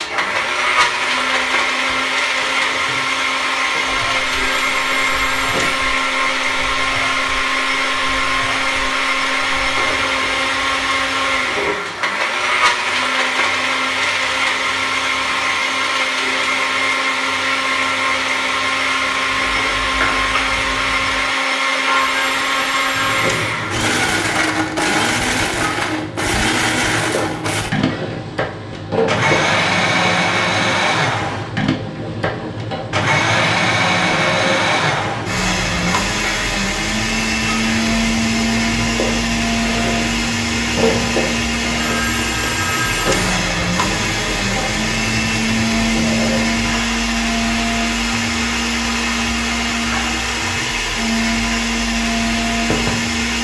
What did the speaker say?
(no speech)